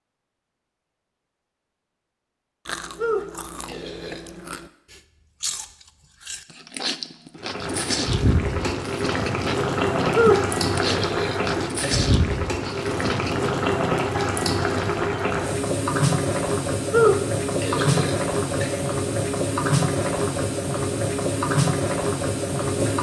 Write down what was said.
(no speech)